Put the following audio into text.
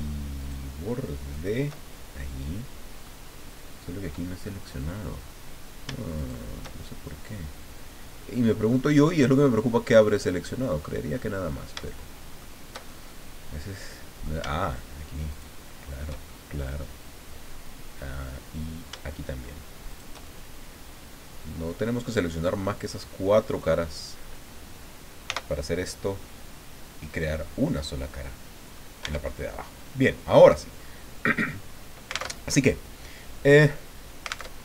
borde ahí, solo que aquí no he seleccionado. No sé por qué. Y me pregunto yo, y es lo que me preocupa, que habré seleccionado. Creería que nada más, pero ese es... aquí, claro. Y aquí también. No tenemos que seleccionar más que esas 4 caras para hacer esto y crear una sola cara en la parte de abajo. Bien, ahora sí. Así que